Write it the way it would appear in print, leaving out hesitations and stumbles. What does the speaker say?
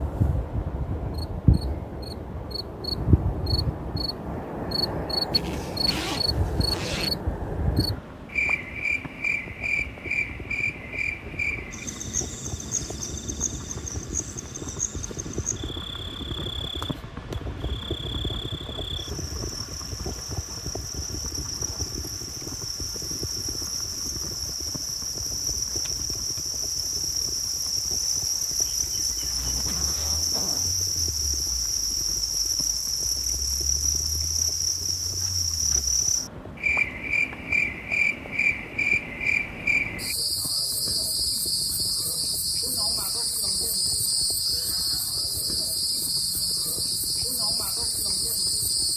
(no speech)